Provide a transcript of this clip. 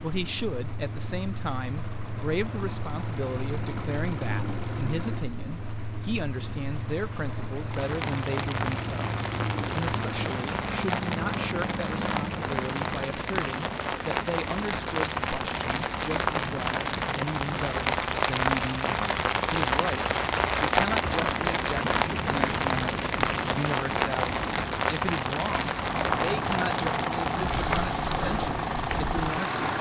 But he should, at the same time, brave the responsibility of declaring that, in his opinion, he understands their principles better than they did themselves, and especially should he not shirk that responsibility by asserting that they understood the question just as well, and even better, than we do now. He is right. We cannot justly object to its nationality, its universality. If it is wrong, they cannot justly insist upon its extension, its enlargement.